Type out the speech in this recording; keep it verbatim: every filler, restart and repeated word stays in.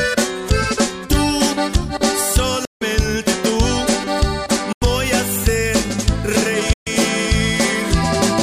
(no speech)